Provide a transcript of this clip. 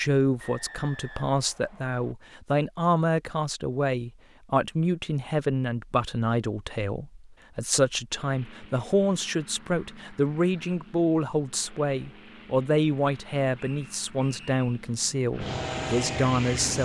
Jove, what's come to pass that thou thine armour cast away, art mute in heaven and but an idle tale? At such a time the horns should sprout, the raging bull hold sway, or they white hair beneath swan's down conceal, his garners